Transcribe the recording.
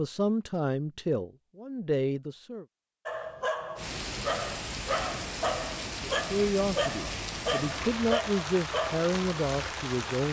for some time, till one day the servant, with curiosity, but he could not resist carrying it off to his own